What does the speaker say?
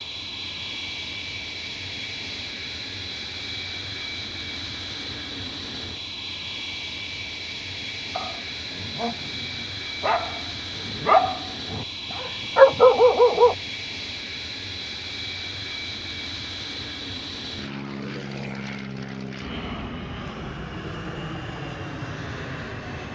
(no speech)